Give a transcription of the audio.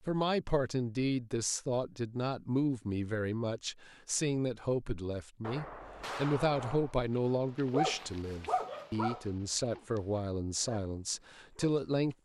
For my part, indeed, this thought did not move me very much, seeing that hope had left me, and without hope I no longer wished to live. He ate and sat for a while in silence, till at length